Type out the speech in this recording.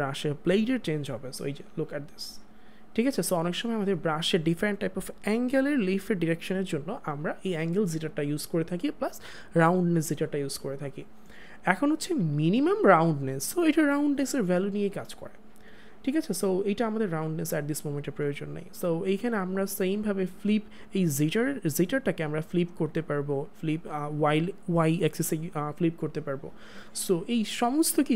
ব্রাশে ব্লেডের change হবে। So এই যে লুক অ্যাট দিস, ঠিক আছে। সো অনেক সময় আমাদের ব্রাশে ডিফারেন্ট টাইপ অফ অ্যাঙ্গেলের লিফের ডিরেকশনের জন্য আমরা এই অ্যাঙ্গেল জিটারটা ইউজ করে থাকি, প্লাস রাউন্ডনেস জিটারটা ইউজ করে থাকি। এখন হচ্ছে মিনিমাম রাউন্ডনেস, সো এটা রাউন্ডনেসের ভ্যালু নিয়ে কাজ করে, ঠিক আছে। সো এইটা আমাদের রাউন্ডনেস অ্যাট দিস মোমেন্টের প্রয়োজন নেই। সো এইখানে আমরা সেমভাবে ফ্লিপ এই জিটারটাকে আমরা ফ্লিপ করতে পারবো, ফ্লিপ ওয়াই অ্যাক্সিসে ফ্লিপ করতে পারবো। সো এই সমস্ত